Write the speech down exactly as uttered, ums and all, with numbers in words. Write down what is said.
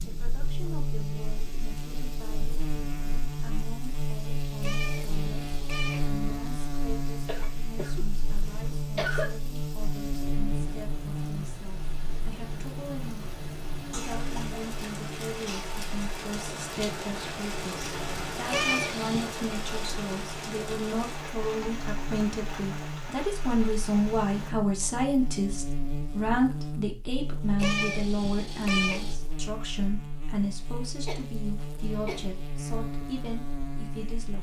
The production of the world necessitates among all forms and man's greatest happiness must arise from serving others instead of himself. I have trouble in without inventing the failure of my first steadfast purpose. That was one of nature's laws they were not thoroughly acquainted with. That is one reason why our scientists ranked the ape man with the lower animals. Instruction and exposes to view the object sought even if it is lost.